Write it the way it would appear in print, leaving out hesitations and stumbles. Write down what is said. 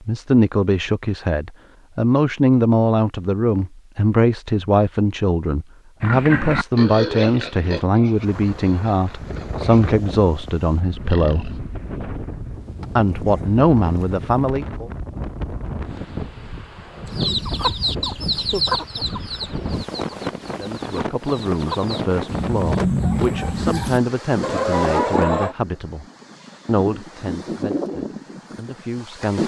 Mr. Nickleby shook his head, and motioning them all out of the room, embraced his wife and children, and having pressed them by turns to his languidly beating heart, sunk exhausted on his pillow. And what no man with a family... then to a couple of rooms on the first floor, which some kind of attempt had been made to render habitable. An old tent bedstead, and a few scant